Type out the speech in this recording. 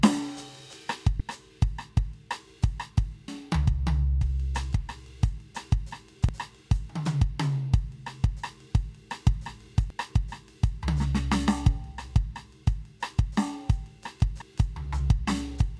(no speech)